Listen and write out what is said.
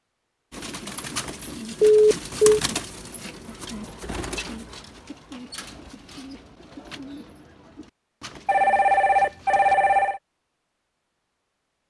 (no speech)